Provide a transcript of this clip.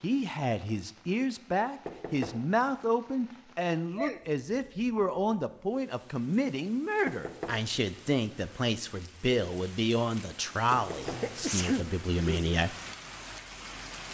He had his ears back, his mouth open, and looked as if he were on the point of committing murder. I should think the place for Bill would be on the trolley, sneered the bibliomaniac.